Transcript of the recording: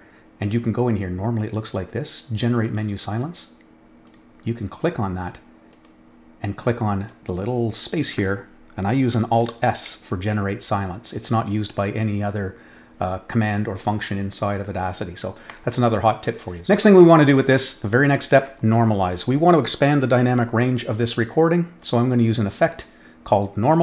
And you can go in here. Normally it looks like this, generate menu silence. You can click on that and click on the little space here. And I use an Alt-S for generate silence. It's not used by any other command or function inside of Audacity. So that's another hot tip for you. Next thing we want to do with this, the very next step, normalize. We want to expand the dynamic range of this recording. So I'm going to use an effect called normalize.